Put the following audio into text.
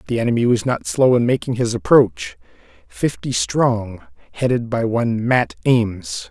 The enemy was not slow in making his approach. 50 strong, headed by one Matt Ames.